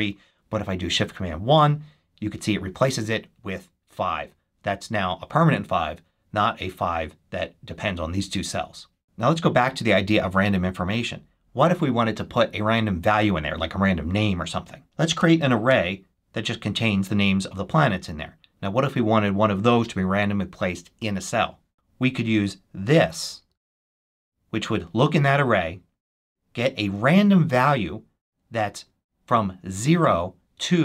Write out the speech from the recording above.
But if I do Shift Command 1, you can see it replaces it with 5. That's now a permanent 5, not a 5 that depends on these two cells. Now let's go back to the idea of random information. What if we wanted to put a random value in there, like a random name or something? Let's create an array that just contains the names of the planets in there. Now what if we wanted one of those to be randomly placed in a cell? We could use this, which would look in that array, get a random value that's from 0